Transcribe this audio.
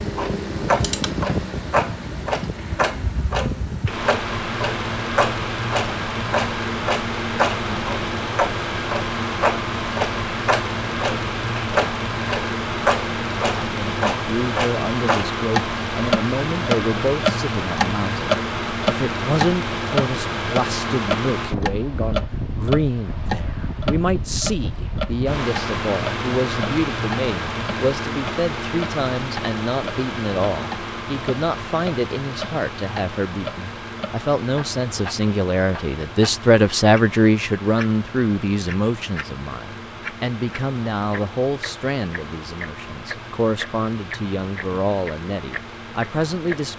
User under this grid, and in a moment they were both sitting on the mountain. If it wasn't for this blasted Milky Way gone green up there, we might see." The youngest of all, who was the beautiful maid, was to be fed 3 times and not beaten at all. He could not find it in his heart to have her beaten. I felt no sense of singularity that this thread of savagery should run through these emotions of mine, and become now the whole strand of these emotions, corresponded to young Verrall and Nettie. I presently discovered